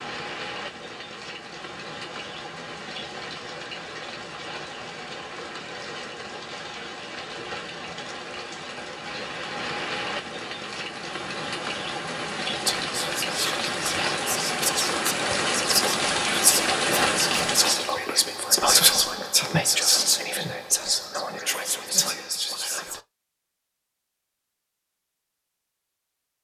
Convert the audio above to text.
(no speech)